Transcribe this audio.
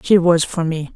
He was for me.